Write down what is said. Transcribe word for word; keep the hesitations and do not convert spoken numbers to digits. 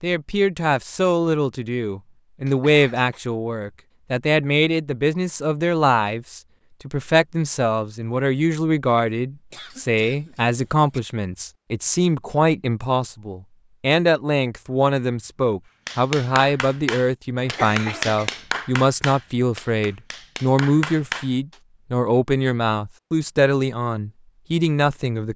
They appeared to have so little to do in the way of actual work that they had made it the business of their lives to perfect themselves in what are usually regarded, say, as accomplishments. It seemed quite impossible. And at length one of them spoke. "However high above the earth you may find yourself, you must not feel afraid, nor move your feet, nor open your mouth." He flew steadily on, heeding nothing of the